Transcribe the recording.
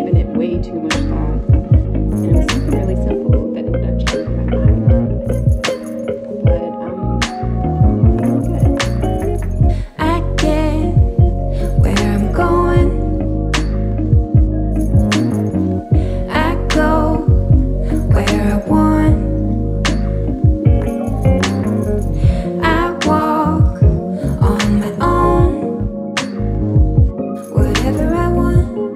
given it way too much thought. And it was something really simple that ended up changing my mind. But I'm good. I get where I'm going. I go where I want. I walk on my own. Whatever I want.